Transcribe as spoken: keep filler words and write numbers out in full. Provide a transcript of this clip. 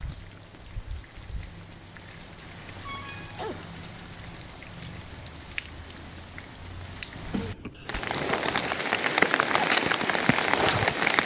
(no speech)